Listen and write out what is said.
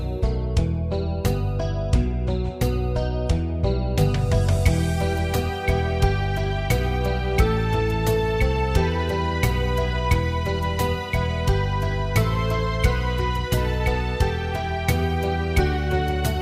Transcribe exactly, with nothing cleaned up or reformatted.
(no speech)